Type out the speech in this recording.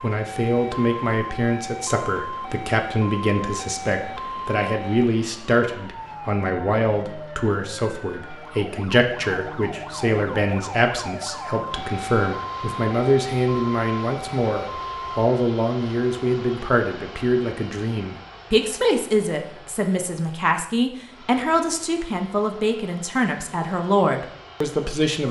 When I failed to make my appearance at supper, the captain began to suspect that I had really started on my wild tour southward, a conjecture which Sailor Ben's absence helped to confirm. With my mother's hand in mine once more, all the long years we had been parted appeared like a dream. "Pig's face, is it?" said Mrs. McCaskey, and hurled a stewpan full of bacon and turnips at her lord. It was the position of